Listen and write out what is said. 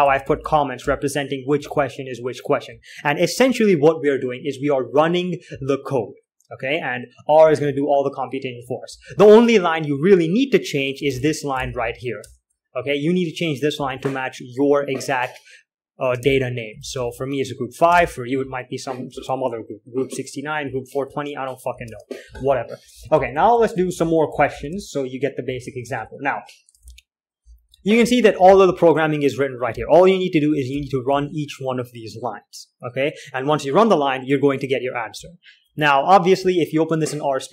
how I've put comments representing which question is which question. And essentially what we are doing is we are running the code. Okay, and R is going to do all the computation for us. The only line you really need to change is this line right here. Okay, you need to change this line to match your exact data name. So for me, it's a group 5. For you, it might be some other group. Group 69, group 420, I don't fucking know. Whatever. Okay, now let's do some more questions so you get the basic example. Now, you can see that all of the programming is written right here. All you need to do is you need to run each one of these lines. Okay, and once you run the line, you're going to get your answer. Now, obviously, if you open this in R